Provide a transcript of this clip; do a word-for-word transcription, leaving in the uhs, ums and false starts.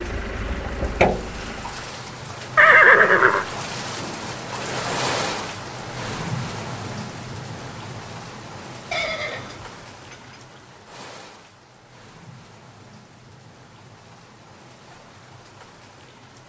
(no speech)